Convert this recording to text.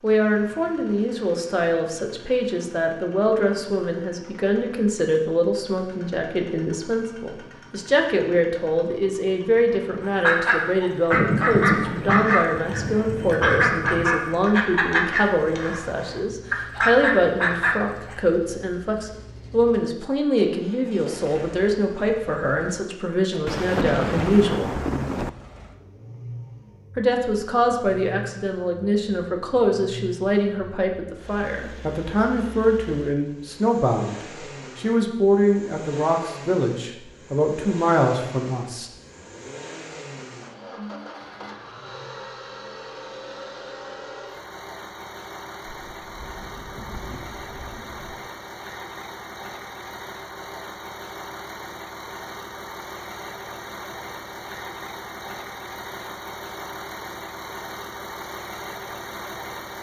We are informed in the usual style of such pages that the well-dressed woman has begun to consider the little smoking jacket indispensable. This jacket, we are told, is a very different matter to the braided velvet coats which were donned by our masculine forebears in the days of long drooping cavalry mustaches, highly buttoned frock coats, and flexible. The woman is plainly a convivial soul, but there is no pipe for her, and such provision was no doubt unusual. Her death was caused by the accidental ignition of her clothes as she was lighting her pipe at the fire. At the time referred to in Snowbound, she was boarding at the Rocks village, about 2 miles from us.